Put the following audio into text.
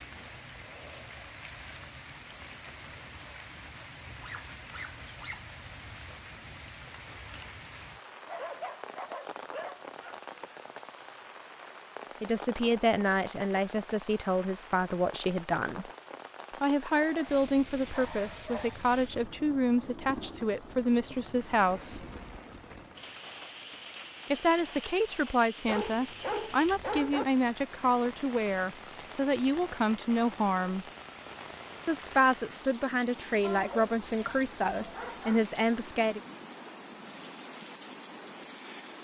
He disappeared that night, and later Sissy told his father what she had done. I have hired a building for the purpose, with a cottage of 2 rooms attached to it for the mistress's house. If that is the case, replied Santa, I must give you a magic collar to wear, so that you will come to no harm. The Sparsit stood behind a tree like Robinson Crusoe in his ambuscade.